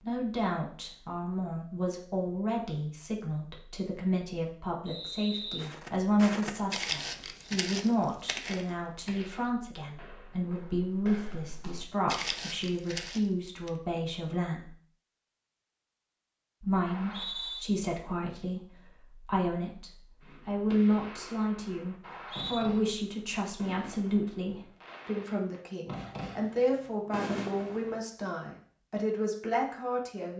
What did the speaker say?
No doubt Armand was already signalled to the Committee of Public Safety as one of the suspects. He would not be allowed to leave France again, and would be ruthlessly struck if she refused to obey Chauvelin. "Mine," she said quietly. "I own it. I will not lie to you, for I wish you to trust me absolutely." From the king, and therefore by the law we must die. But it was Black Heart here